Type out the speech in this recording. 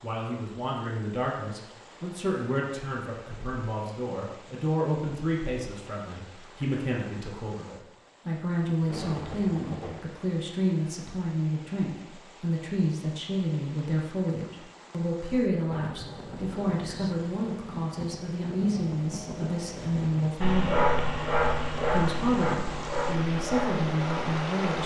While he was wandering in the darkness, uncertain where to turn from Capernaum's door, a door opened 3 paces from him. He mechanically took hold of it. I gradually saw plainly the clear stream that supplied me with drink, and the trees that shaded me with their foliage. A little period elapsed before I discovered one of the causes of the uneasiness of this amenable family. It was probable, and they suffered me